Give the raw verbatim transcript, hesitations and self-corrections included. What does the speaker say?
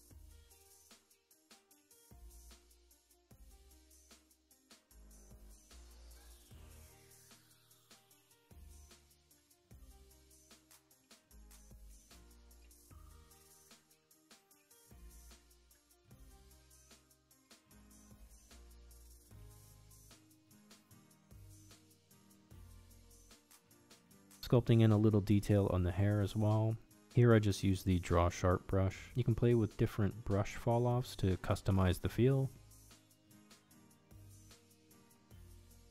Sculpting in a little detail on the hair as well. Here I just use the Draw Sharp brush. You can play with different brush fall-offs to customize the feel.